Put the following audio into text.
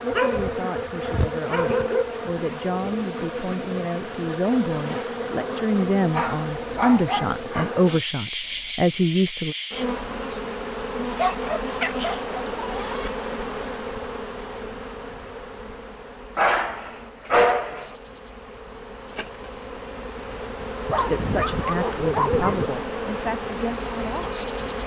What were your thoughts, Mr. Overall? Or that John would be pointing it out to his own boys, lecturing them on undershot and overshot, as he used to... that such an act was improbable, in fact against the law.